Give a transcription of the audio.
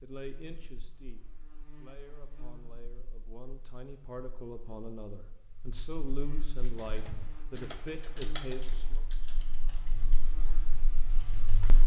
It lay inches deep, layer upon layer of one tiny particle upon another, and so loose and light that a thick, opaque smoke